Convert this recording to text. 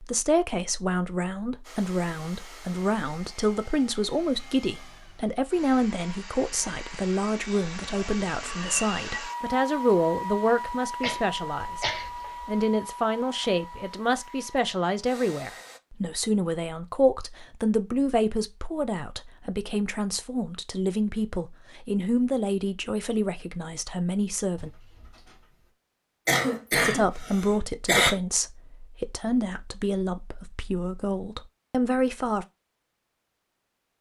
The staircase wound round and round and round till the prince was almost giddy, and every now and then he caught sight of a large room that opened out from the side. But as a rule, the work must be specialized, and in its final shape it must be specialized everywhere. No sooner were they uncorked than the blue vapours poured out and became transformed to living people, in whom the lady joyfully recognised her many servants. Picked it up and brought it to the prince. It turned out to be a lump of pure gold. "I am very far